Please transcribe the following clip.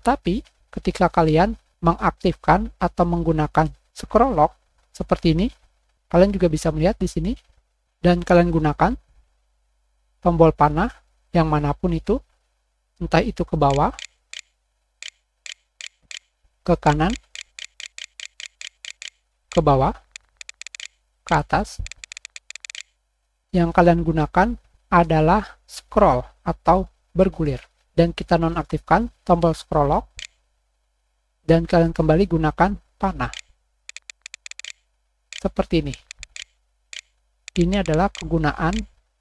Tapi ketika kalian mengaktifkan atau menggunakan scroll lock seperti ini, kalian juga bisa melihat di sini, dan kalian gunakan tombol panah yang manapun itu, entah itu ke bawah, ke kanan, ke bawah, ke atas. Yang kalian gunakan adalah scroll atau bergulir. Dan kita nonaktifkan tombol scroll lock, dan kalian kembali gunakan panah. Seperti ini. Ini adalah kegunaan